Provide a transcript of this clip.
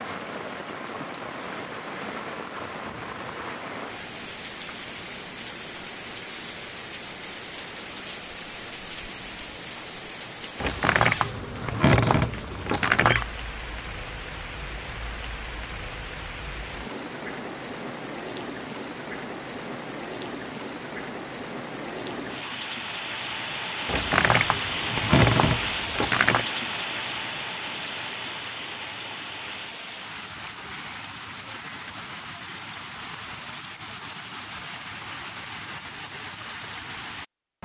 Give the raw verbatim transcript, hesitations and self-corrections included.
(no speech)